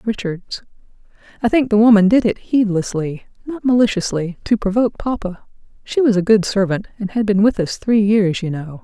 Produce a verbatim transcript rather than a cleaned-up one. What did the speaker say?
Richards. I think the woman did it heedlessly, not maliciously, to provoke Papa. She was a good servant, and had been with us three years, you know.